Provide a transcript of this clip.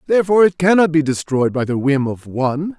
Therefore it cannot be destroyed by the whim of one.